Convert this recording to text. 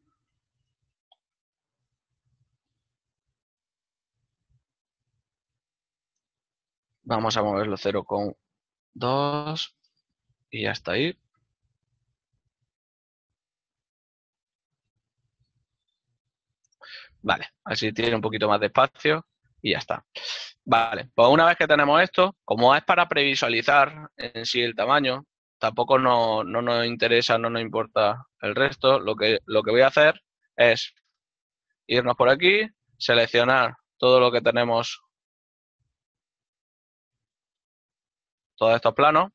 Vamos a moverlo 0,2 y ya está ahí. Vale, así tiene un poquito más de espacio y ya está. Vale, pues una vez que tenemos esto, como es para previsualizar en sí el tamaño, tampoco no nos interesa, no nos importa el resto. Lo que voy a hacer es irnos por aquí, seleccionar todo lo que tenemos, todos estos planos,